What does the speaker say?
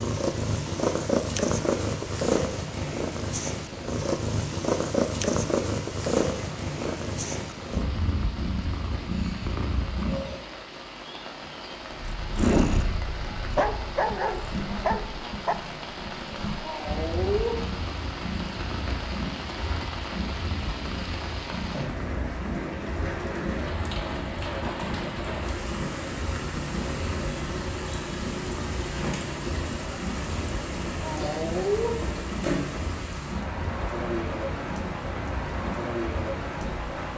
(no speech)